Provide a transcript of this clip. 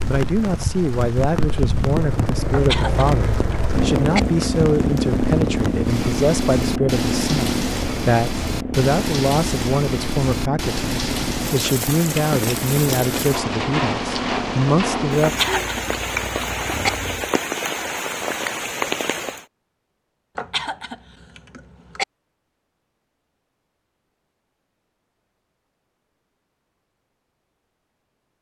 But I do not see why that which was born of the Spirit of the Father should not be so interpenetrated and possessed by the Spirit of the Son, that, without the loss of one of its former faculties, it should be endowed with many added gifts of obedience, amongst the rest.